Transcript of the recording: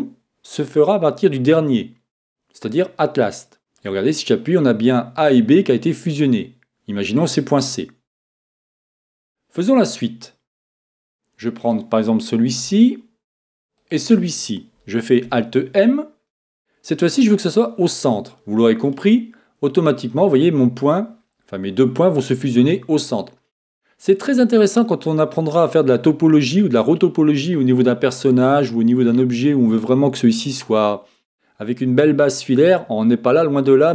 se fera à partir du dernier, c'est-à-dire at last. Et regardez, si j'appuie, on a bien A et B qui a été fusionné. Imaginons ces points C. Faisons la suite. Je vais prendre par exemple celui-ci et celui-ci. Je fais Alt M. Cette fois-ci, je veux que ce soit au centre. Vous l'aurez compris, automatiquement, vous voyez, mes deux points vont se fusionner au centre. C'est très intéressant quand on apprendra à faire de la topologie ou de la rotopologie au niveau d'un personnage ou au niveau d'un objet où on veut vraiment que celui-ci soit avec une belle base filaire. On n'est pas là, loin de là.